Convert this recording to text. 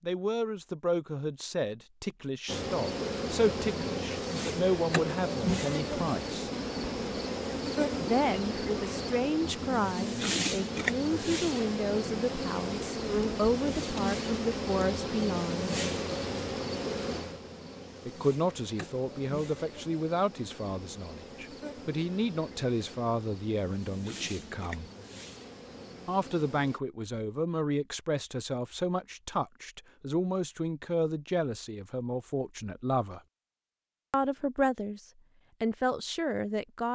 They were, as the broker had said, ticklish stock, so ticklish that no one would have them at any price. But then, with a strange cry, they flew through the windows of the palace and over the park into the forest beyond. It could not, as he thought, be held effectually without his father's knowledge, but he need not tell his father the errand on which he had come. After the banquet was over, Marie expressed herself so much touched as almost to incur the jealousy of her more fortunate lover. Thought of her brothers, and felt sure that God